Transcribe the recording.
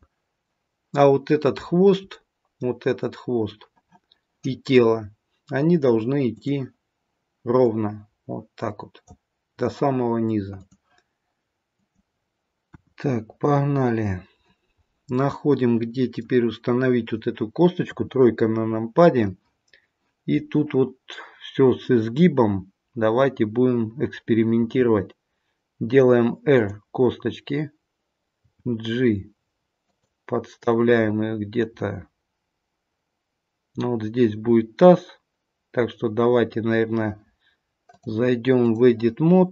А вот этот хвост и тело, они должны идти ровно. Вот так вот. До самого низа. Так, погнали. Находим, где теперь установить вот эту косточку. Тройка на нампаде. И тут вот все с изгибом. Давайте будем экспериментировать. Делаем R косточки. G. Подставляем ее где-то. Ну, вот здесь будет таз. Так что давайте, наверное, зайдем в Edit Mode.